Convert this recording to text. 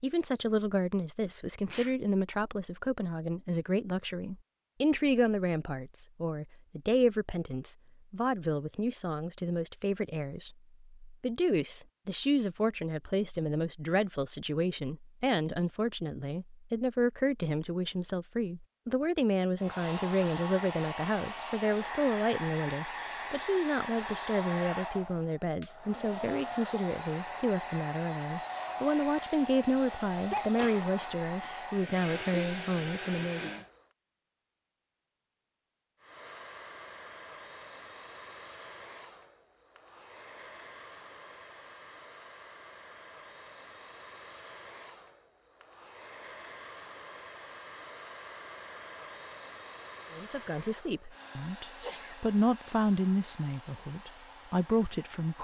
Even such a little garden as this was considered in the metropolis of Copenhagen as a great luxury. Intrigue on the Ramparts, or The Day of Repentance, vaudeville with new songs to the most favorite airs. The deuce! The shoes of fortune had placed him in the most dreadful situation, and, unfortunately, it never occurred to him to wish himself free. The worthy man was inclined to ring and deliver them at the house, for there was still a light in the window, but he did not like disturbing the other people in their beds, and so very considerately he left the matter alone. But when the watchman gave no reply, the merry roisterer, who was now returning home from a nosy, have gone to sleep. But not found in this neighbourhood. I brought it from